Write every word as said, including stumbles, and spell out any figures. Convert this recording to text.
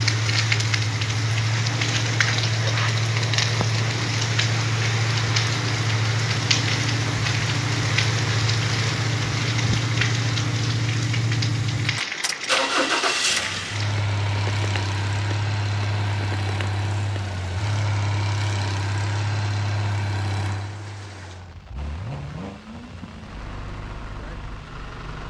(no speech)